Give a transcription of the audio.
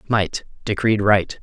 Might decreed right.